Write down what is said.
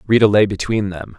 Read a lay between them.